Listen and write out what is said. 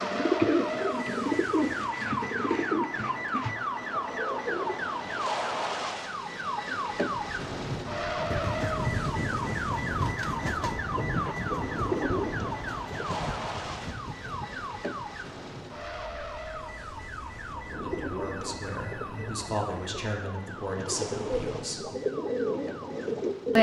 Whose father was chairman of the Board of Civil Appeals.